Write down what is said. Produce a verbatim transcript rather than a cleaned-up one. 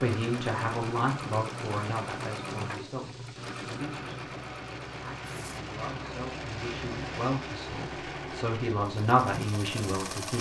for him to have a life love for another as for himself. Love self and wishing well to self, so he loves another in wishing well to him.